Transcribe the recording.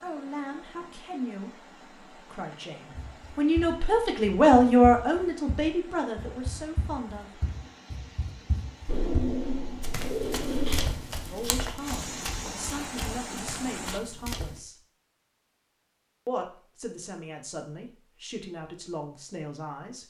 "Oh, Lamb, how can you?" cried Jane, "when you know perfectly well you're our own little baby brother that we're so fond of." All was calm. The sight of nothing dismayed the most heartless. "What?" said the Psammead suddenly, shooting out its long snail's eyes.